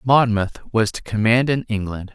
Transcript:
Monmouth was to command in England.